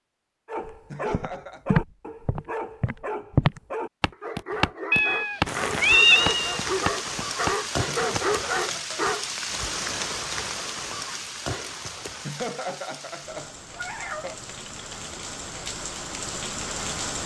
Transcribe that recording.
(no speech)